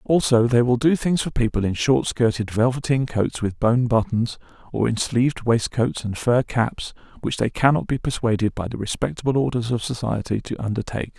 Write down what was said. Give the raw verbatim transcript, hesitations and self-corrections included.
Also, they will do things for people in short-skirted velveteen coats with bone buttons, or in sleeved waistcoats and fur caps, which they cannot be persuaded by the respectable orders of society to undertake.